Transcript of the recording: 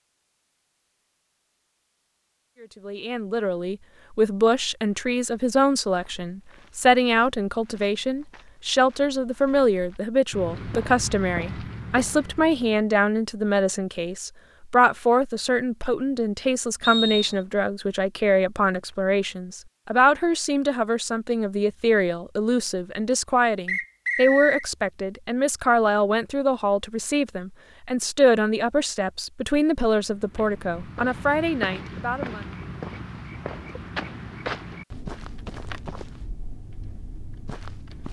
Figuratively and literally, with bush and trees of his own selection, setting out in cultivation, shelters of the familiar, the habitual, the customary. I slipped my hand down into the medicine case, brought forth a certain potent and tasteless combination of drugs which I carry upon explorations. About her seemed to hover something of the ethereal, elusive, and disquieting. They were expected, and Miss Carlyle went through the hall to receive them, and stood on the upper steps, between the pillars of the portico, on a Friday night, about a month.